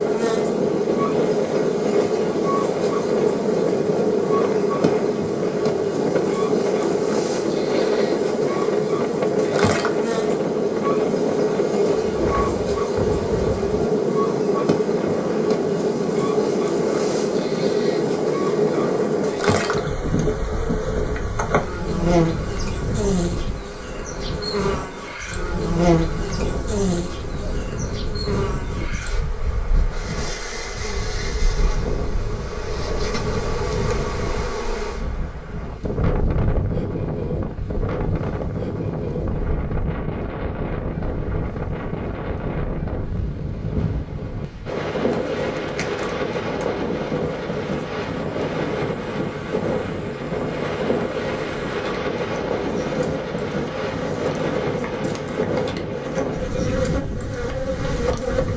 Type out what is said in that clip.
(no speech)